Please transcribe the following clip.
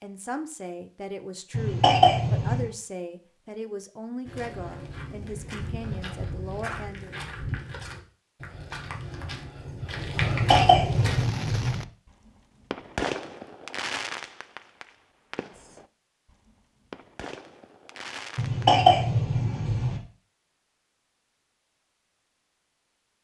and some say that it was true, but others say that it was only Gregor and his companions at the lower end